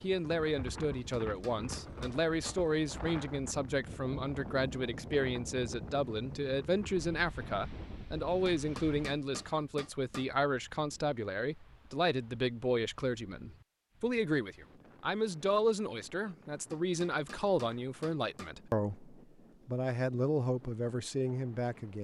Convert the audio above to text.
He and Larry understood each other at once, and Larry's stories, ranging in subject from undergraduate experiences at Dublin to adventures in Africa, and always including endless conflicts with the Irish constabulary, delighted the big boyish clergyman. Fully agree with you. I'm as dull as an oyster. That's the reason I've called on you for enlightenment. Oh, but I had little hope of ever seeing him back again.